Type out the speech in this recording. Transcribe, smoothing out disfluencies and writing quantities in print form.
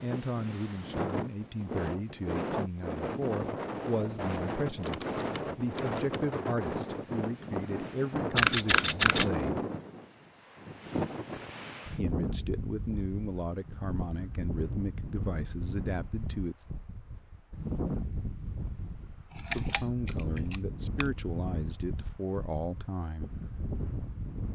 Anton Rubinstein, 1830 to 1894, was the impressionist, the subjective artist who recreated every composition he played. He enriched it with new melodic, harmonic, and rhythmic devices adapted to its tone coloring that spiritualized it for all time.